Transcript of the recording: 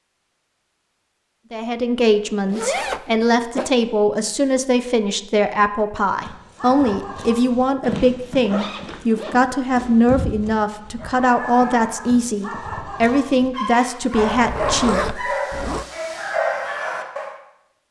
They had engagements and left the table as soon as they finished their apple pie. Only, if you want a big thing, you've got to have nerve enough to cut out all that's easy. Everything that's to be had cheap.